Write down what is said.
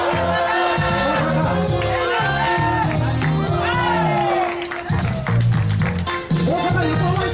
(no speech)